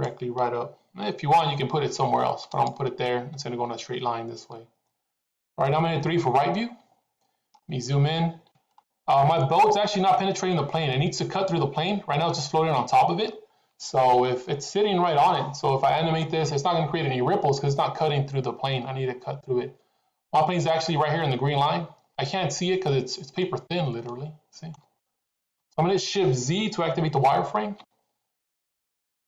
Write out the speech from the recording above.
directly right up. If you want, you can put it somewhere else, but I'm going to put it there. It's going to go in a straight line this way. All right, I'm in 3 for right view. Let me zoom in. My boat's actually not penetrating the plane. It needs to cut through the plane. Right now it's just floating on top of it. So if it's sitting right on it, so if I animate this, it's not going to create any ripples because it's not cutting through the plane. I need to cut through it. My plane's actually right here in the green line. I can't see it because it's paper thin, literally. See? So I'm going to hit Shift Z to activate the wireframe.